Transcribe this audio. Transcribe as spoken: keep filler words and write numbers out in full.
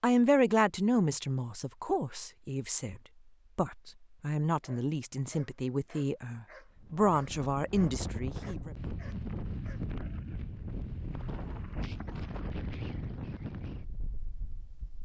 "I am very glad to know Mister Moss, of course," Eve said, "but I am not in the least in sympathy with the er branch of our industry he represents."